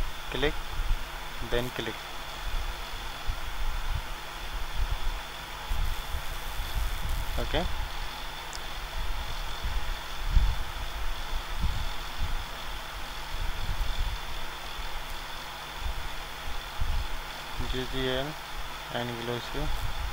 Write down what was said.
click, then click. Okay. GGL and glossy.